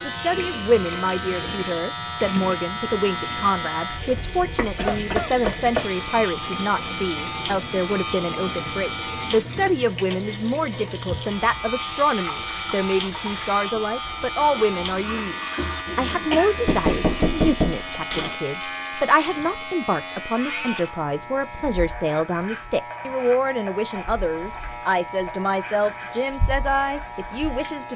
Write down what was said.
The study of women, my dear Peter," said Morgan, with a wink at Conrad, which fortunately the 7th century pirates did not see, else there would have been an open break. "The study of women is more difficult than that of astronomy. There may be 2 stars alike, but all women are unique." "I have no desire to be mutinous, Captain Kidd, but I have not embarked upon this enterprise for a pleasure sail down the Styx. A reward and a wish in others. I says to myself, 'Jim,' says I, 'if you wishes to